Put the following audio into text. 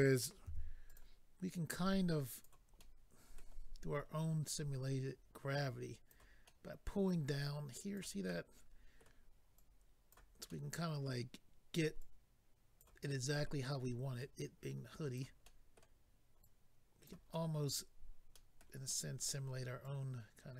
is we can kind of do our own simulated gravity by pulling down here. See that? So we can kind of like get it exactly how we want it being the hoodie. We can almost, in a sense, simulate our own kind of